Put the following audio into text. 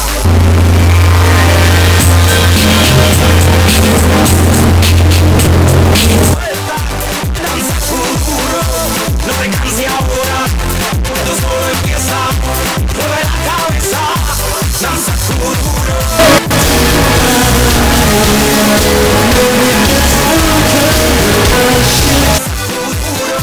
(no speech)